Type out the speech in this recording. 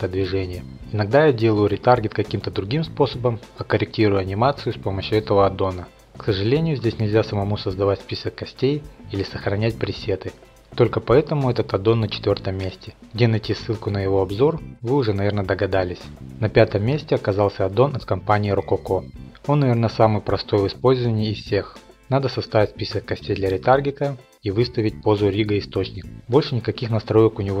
движения. Иногда я делаю ретаргет каким-то другим способом, а корректирую анимацию с помощью этого аддона. К сожалению, здесь нельзя самому создавать список костей или сохранять пресеты. Только поэтому этот аддон на 4-м месте. Где найти ссылку на его обзор, вы уже, наверное, догадались. На 5-м месте оказался аддон от компании Rokoko. Он, наверное, самый простой в использовании из всех. Надо составить список костей для ретаргета и выставить позу Рига источник. Больше никаких настроек у него